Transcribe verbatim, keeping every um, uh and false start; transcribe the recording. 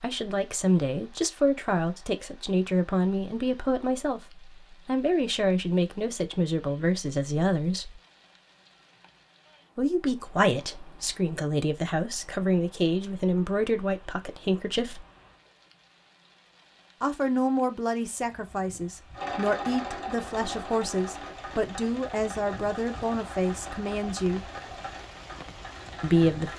I should like some day, just for a trial, to take such nature upon me and be a poet myself. I am very sure I should make no such miserable verses as the others." "Will you be quiet?" screamed the lady of the house, covering the cage with an embroidered white pocket handkerchief. "Offer no more bloody sacrifices, nor eat the flesh of horses, but do as our brother Boniface commands you." "Be of the